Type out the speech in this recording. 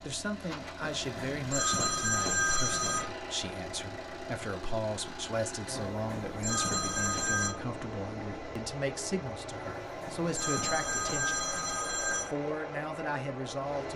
"There's something I should very much like to know, personally," she answered, after a pause which lasted so long that Ransford began to feel uncomfortable and to make signals to her, so as to attract attention. For, now that I had resolved